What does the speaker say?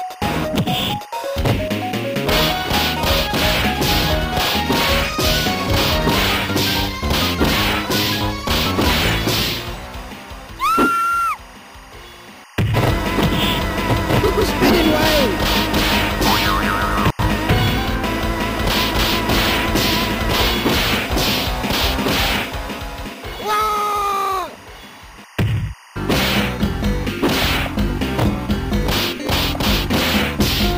(no speech)